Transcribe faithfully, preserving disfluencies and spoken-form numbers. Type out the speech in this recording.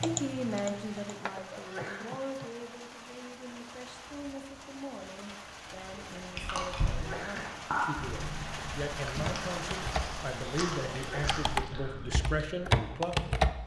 Can you imagine that it might be more be able to breathe in the fresh stillness of the morning than in the solitary night? Yet in my conscience, I believe that he acted with both discretion and pluck.